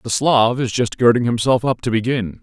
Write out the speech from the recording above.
The Slav is just girding himself up to begin.